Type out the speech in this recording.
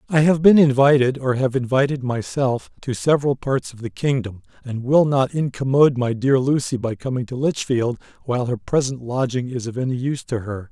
I have been invited, or have invited myself, to several parts of the kingdom, and will not incommode my dear Lucy by coming to Lichfield while her present lodging is of any use to her.